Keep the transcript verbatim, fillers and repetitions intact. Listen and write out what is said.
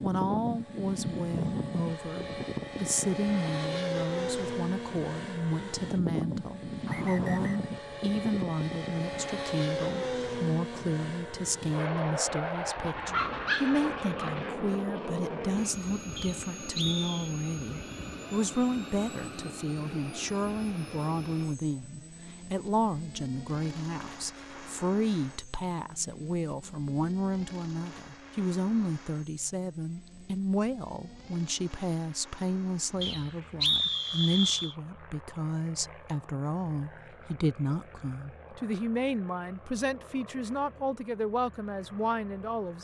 When all was well over, the sitting women rose with one accord and went to the mantel, where one even lighted an extra candle more clearly to scan the mysterious picture. You may think I'm queer, but it does look different to me already. It was really better to feel him surely and broadly within, at large in the great house, free to pass at will from one room to another. She was only thirty-seven, and well when she passed painlessly out of life. And then she wept because, after all, he did not come. To the humane mind, present features not altogether welcome as wine and olives.